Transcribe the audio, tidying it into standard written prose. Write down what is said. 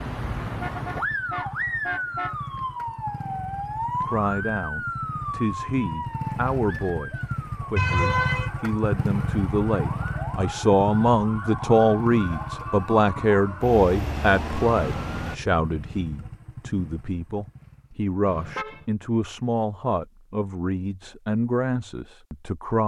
cried out, "'Tis he, our boy." Quickly, he led them to the lake. I saw among the tall reeds a black-haired boy at play, shouted he to the people. He rushed into a small hut of reeds and grasses to cry.